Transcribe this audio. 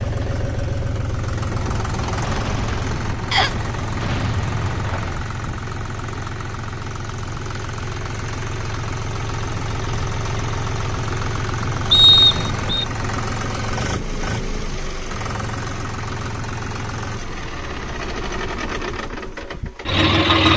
(no speech)